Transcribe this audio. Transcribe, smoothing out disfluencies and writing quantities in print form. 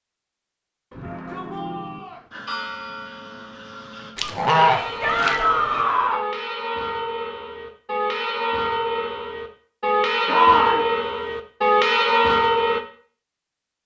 (no speech)